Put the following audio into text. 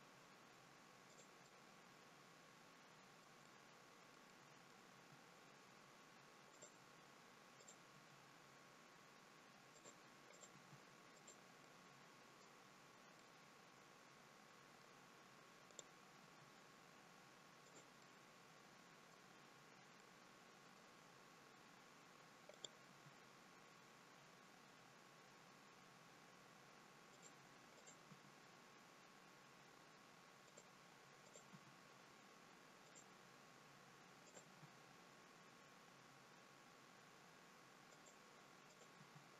(no speech)